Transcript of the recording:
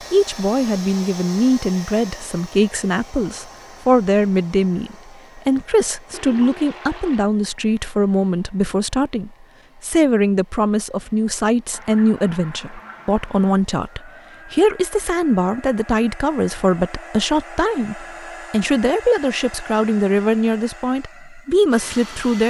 Each boy had been given meat and bread, some cakes and apples for their midday meal, and Chris stood looking up and down the street for a moment before starting, savoring the promise of new sights and new adventure. Spot on one chart. Here is the sandbar that the tide covers for but a short time. And should there be other ships crowding the river near this point, we must slip through there